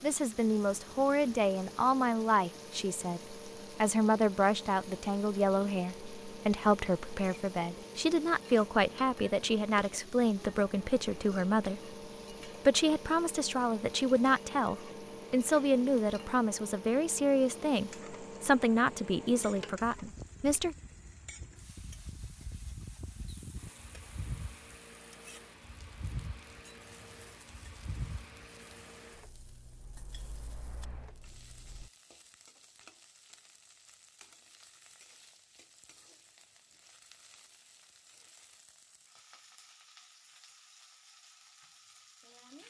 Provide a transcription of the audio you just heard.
This has been the most horrid day in all my life, she said, as her mother brushed out the tangled yellow hair and helped her prepare for bed. She did not feel quite happy that she had not explained the broken pitcher to her mother, but she had promised Estralla that she would not tell, and Sylvia knew that a promise was a very serious thing, something not to be easily forgotten. Mr. Sammy?